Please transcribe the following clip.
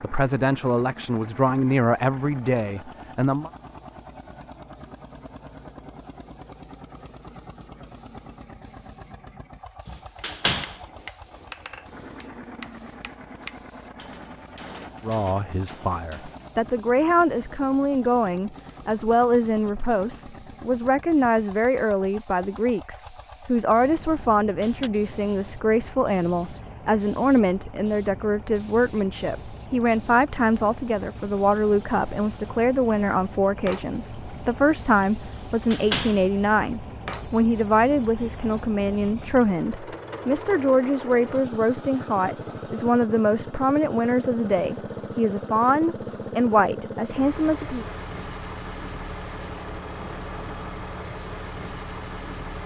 The presidential election was drawing nearer every day, and the raw his fire. That the Greyhound is comely in going, as well as in repose, was recognized very early by the Greeks, whose artists were fond of introducing this graceful animal as an ornament in their decorative workmanship. He ran 5 times altogether for the Waterloo Cup and was declared the winner on 4 occasions. The first time was in 1889, when he divided with his kennel companion Trohind. Mr. George's Raper's Roasting Hot is one of the most prominent winners of the day. He is a fawn and white, as handsome as a